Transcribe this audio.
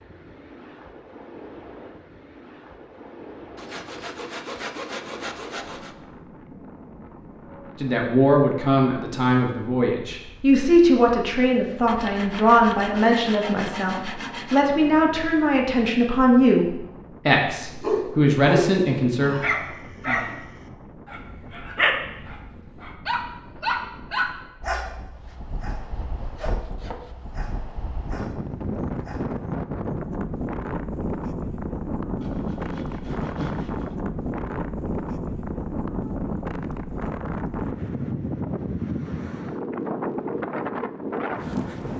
That war would come at the time of the voyage. You see to what a train of thought I am drawn by the mention of myself. Let me now turn my attention upon you. X, who is reticent and conservative.